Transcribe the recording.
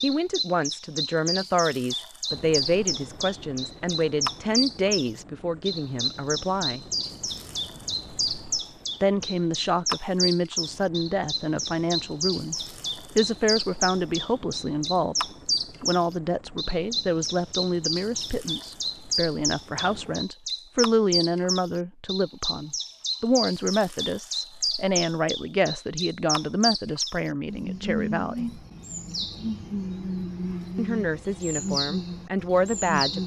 He went at once to the German authorities, but they evaded his questions and waited 10 days before giving him a reply. Then came the shock of Henry Mitchell's sudden death and of financial ruin. His affairs were found to be hopelessly involved. When all the debts were paid, there was left only the merest pittance, barely enough for house rent, for Lillian and her mother to live upon. The Warrens were Methodists, and Anne rightly guessed that he had gone to the Methodist prayer meeting at Cherry Valley. In her nurse's uniform, and wore the badge of